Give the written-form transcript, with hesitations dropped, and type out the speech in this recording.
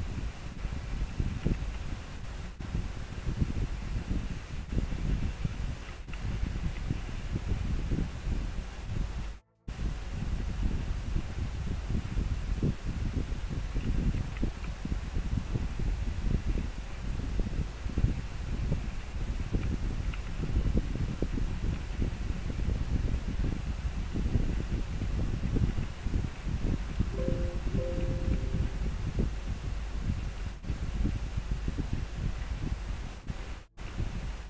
(no speech)